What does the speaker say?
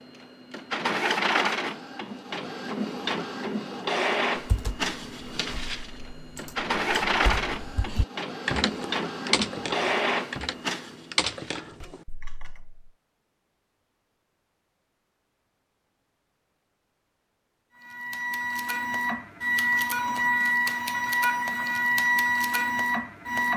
(no speech)